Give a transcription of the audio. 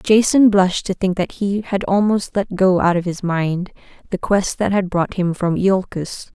Jason blushed to think that he had almost let go out of his mind the quest that had brought him from Iolcus.